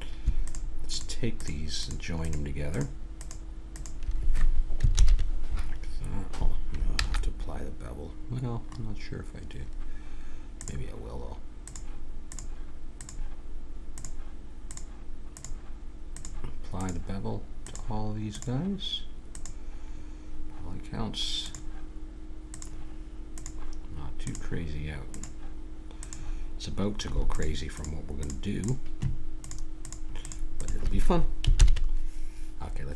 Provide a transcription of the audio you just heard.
Let's take these and join them together. Like that. Oh, I'll have to apply the bevel. Well, I'm not sure if I do. Maybe I will though. Apply the bevel to all these guys. All accounts, not too crazy out. It's about to go crazy from what we're going to do, but it'll be fun. Okay, let's